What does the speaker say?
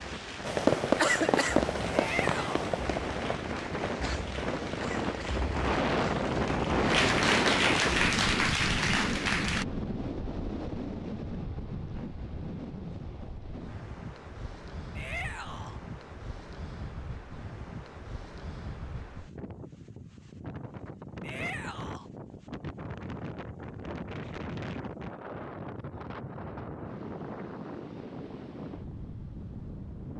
(no speech)